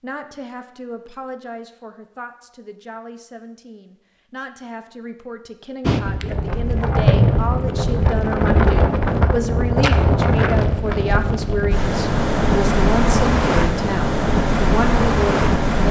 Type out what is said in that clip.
not to have to apologize for her thoughts to the Jolly 17, not to have to report to Kennicott at the end of the day all that she had done or might do, was a relief which made up for the office weariness. It was the one cemetery in town, the one rewarding